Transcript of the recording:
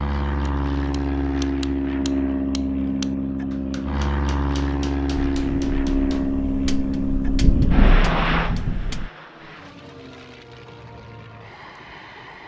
(no speech)